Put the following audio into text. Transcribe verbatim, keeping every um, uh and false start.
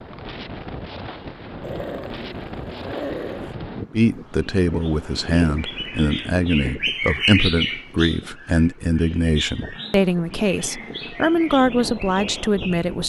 Beat the table with his hand in an agony of impotent grief and indignation. Stating the case, Ermengarde was obliged to admit it was